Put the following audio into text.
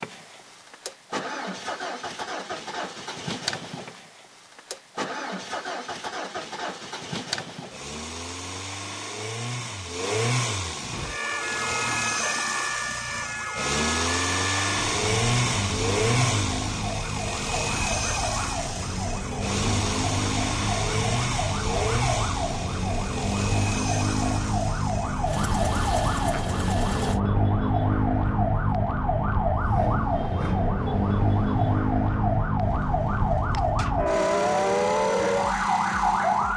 (no speech)